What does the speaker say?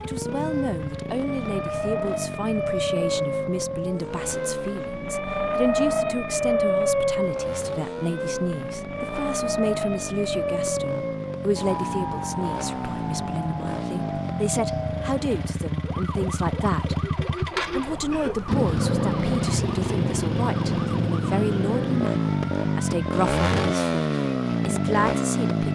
It was well known that only Lady Theobald's fine appreciation of Miss Belinda Bassett's feelings had induced her to extend her hospitalities to that lady's niece. The first was made for Miss Lucia Gaston, who was Lady Theobald's niece, replied Miss Belinda mildly. They said "how do" to them and things like that. And what annoyed the boys was that Peter seemed to think this all right, in a very lordly manner, as they gruffly his food. "Is glad to see the